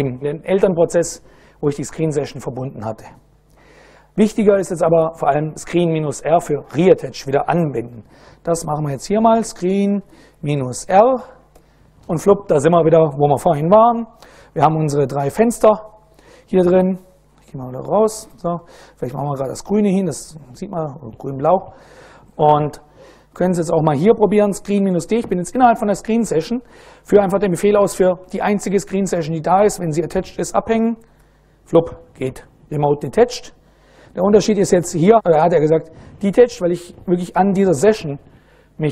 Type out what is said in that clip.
den Elternprozess, wo ich die Screen-Session verbunden hatte. Wichtiger ist jetzt aber vor allem Screen-R für Reattach, wieder anbinden. Das machen wir jetzt hier mal, Screen-R und flupp, da sind wir wieder, wo wir vorhin waren. Wir haben unsere 3 Fenster hier drin. Ich gehe mal wieder raus. So. Vielleicht machen wir gerade das Grüne hin, das sieht man, grün-blau. Und können Sie jetzt auch mal hier probieren, Screen-D. Ich bin jetzt innerhalb von der Screen-Session. Führe einfach den Befehl aus für die einzige Screen-Session, die da ist. Wenn sie attached ist, abhängen. Flupp, geht. Remote detached. Der Unterschied ist jetzt hier, da hat er gesagt, detached, weil ich wirklich an dieser Session